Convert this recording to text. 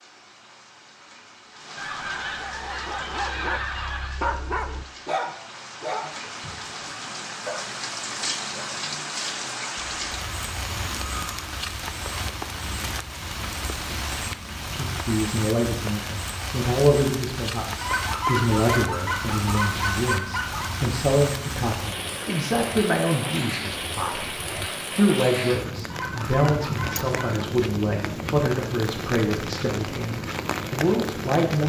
Using the laser pointer. When all of it is for us, using the laser work that is meant to use, and so the carpet, exactly my own piece was apart. Through leg grips, balancing myself on his wooden leg, fluttering up for his prey with a steady hand. The world's wide enough